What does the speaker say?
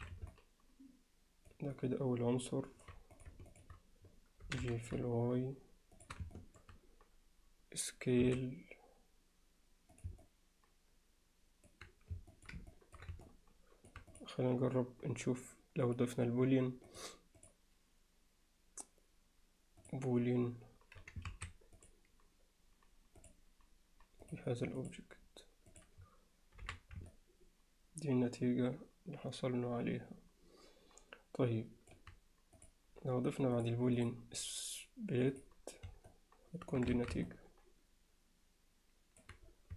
ده كده اول عنصر. جي في الواي سكيل خلينا نجرب نشوف لو ضفنا البولين في هذا الأوبجكت، دي النتيجة اللي حصلنا عليها. طيب لو ضفنا بعد البولين سبليت هتكون دي النتيجة.